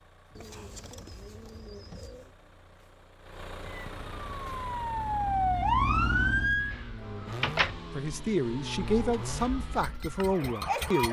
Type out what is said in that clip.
For his theories, she gave out some fact of her own life.